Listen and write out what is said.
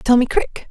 Tommy Crick.